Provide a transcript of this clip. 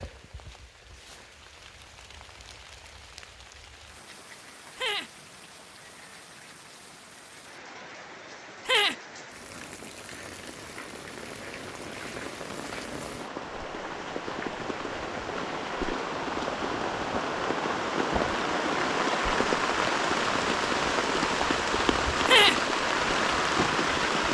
(no speech)